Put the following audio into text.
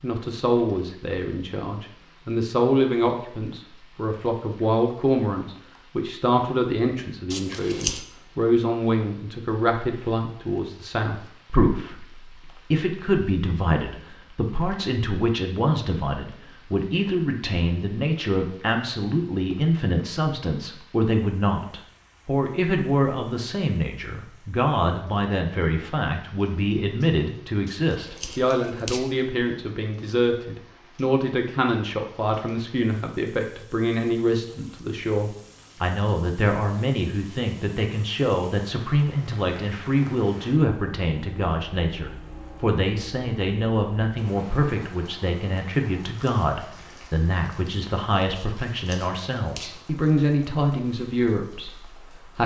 not a soul was there in charge, and the sole living occupants were a flock of wild cormorants which, startled at the entrance of the intruders, rose on wing and took a rapid flight towards the south. Proof. If it could be divided, the parts into which it was divided would either retain the nature of absolutely infinite substance, or they would not. Or if it were of the same nature, God, by that very fact, would be admitted to exist. The island had all the appearance of being deserted, nor did a cannon shot fired from the schooner have the effect of bringing any resident to the shore. I know that there are many who think that they can show that supreme intellect and free will do appertain to God's nature, for they say they know of nothing more perfect which they can attribute to God than that which is the highest perfection in ourselves. He brings any tidings of Europe's?